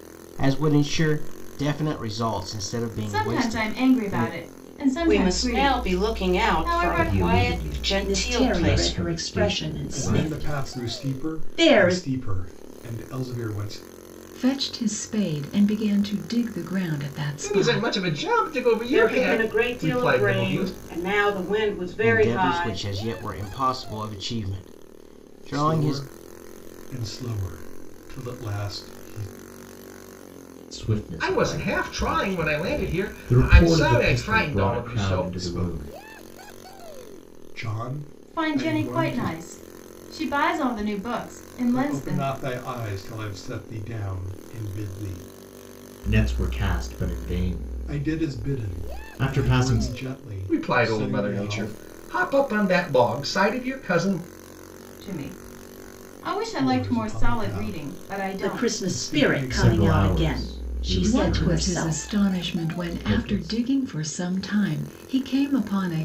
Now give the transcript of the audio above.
as would ensure definite results instead of being wasted. Sometimes I'm angry about it, and sometimes we must now be looking out for a quiet, genteel place for her expression and sniff. The paths grew steeper and steeper, and Elzevir fetched his spade and began to dig the ground at that spot. It wasn't much of a job to dig over your head. There had been a great deal of rain, and now the wind was very high. Which as yet were impossible of achievement. Drawing his and slower, till at last swiftness. I wasn't half trying when I landed here. I'm sorry I frightened all of you so. John? Find Jenny quite nice. She buys all the new books and lends them. Open not thy eyes till I've set thee down and bid thee. Nets were cast, but in vain. I did as bidden. After passing gently, replied old Mother Nature. Hop up on that log side of your cousin Jimmy. I wish I liked more solid reading, but I don't. The Christmas spirit coming out again, she said to herself. What was his astonishment when, after digging for some time, he came upon a